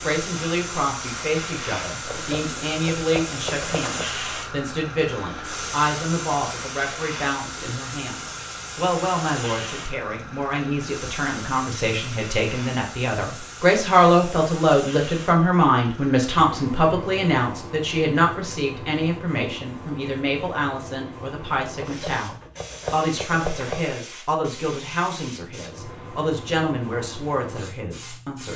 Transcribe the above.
Bryce and Julia Crosby faced each other, beamed amiably and shook hands, then stood vigilant, eyes on the ball that the referee balanced in her hands. "Well, well, my lord," said Carey, more uneasy at the turn the conversation had taken than at the other. Grace Harlowe felt a load lifted from her mind when Miss Thompson publicly announced that she had not received any information from either Mabel Allison or the Pi Sigma Tau. "All these trumpets are his, all those gilded housings are his, all those gentlemen wear swords that are his," answered